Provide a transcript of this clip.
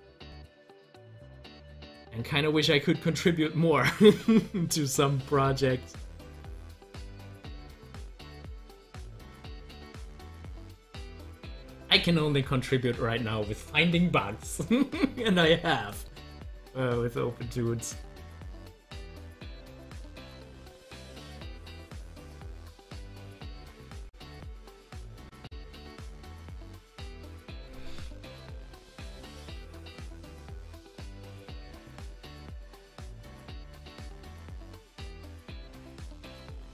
And kind of wish I could contribute more to some projects. I can only contribute right now with finding bugs, and I have with OpenToonz.